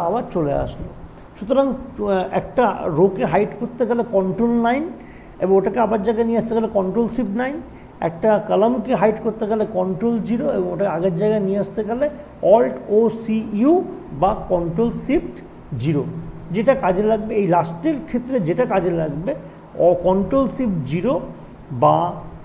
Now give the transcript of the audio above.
আবার চলে আসলো। সুতরাং একটা রোকে হাইড করতে গেলে কন্ট্রোল 9 এবং ওটাকে আবার জায়গায় নিয়ে আসতে গেলে কন্ট্রোল শিফট 9, একটা কলামকে হাইড করতে গেলে কন্ট্রোল 0 এবং ওটাকে আগের জায়গায় নিয়ে আসতে গেলে অল্ট ও CU বা কন্ট্রোল শিফট 0। যেটা কাজে লাগবে এই লাস্টের ক্ষেত্রে, যেটা কাজে লাগবে কন্ট্রোল শিফট 0 বা